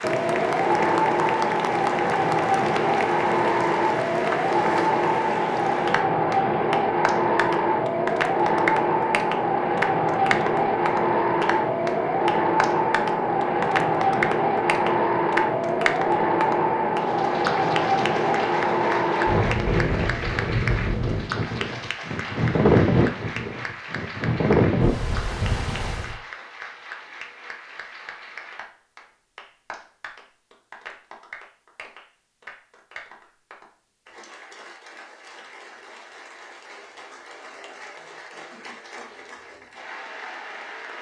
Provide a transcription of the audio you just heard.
(no speech)